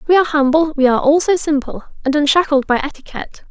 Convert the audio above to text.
We are humble, we are also simple, and unshackled by etiquette.